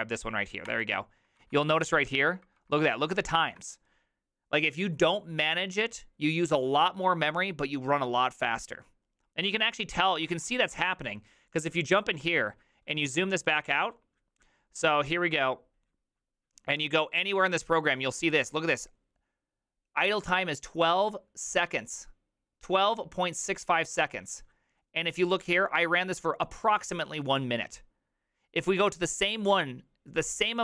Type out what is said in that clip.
this one right here. There you go. You'll notice right here, look at that. Look at the times. Like if you don't manage it, you use a lot more memory, but you run a lot faster. And you can actually tell, you can see that's happening because if you jump in here and you zoom this back out, so here we go, and you go anywhere in this program, you'll see this. Look at this. Idle time is 12 seconds, 12.65 seconds. And if you look here, I ran this for approximately 1 minute. If we go to the same one, the same